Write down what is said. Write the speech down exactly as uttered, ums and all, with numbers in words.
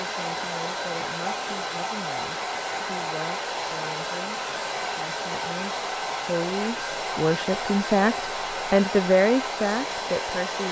maintained that it must be heavenly, to be loved blindly, passionately, wholly worshipped in fact, and the very fact that Percy